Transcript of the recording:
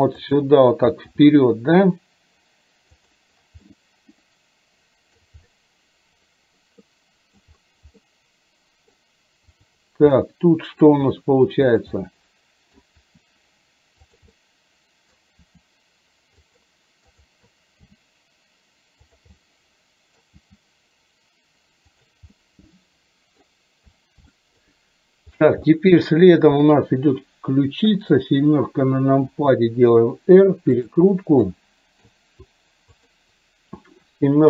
Вот сюда вот так вперед, да? Так, тут что у нас получается? Так, теперь следом у нас идет ключица, семерка на нампаде, делаем R, перекрутку. Семерка